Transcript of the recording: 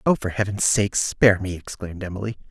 "Oh, for heaven's sake, spare me!" exclaimed Emily.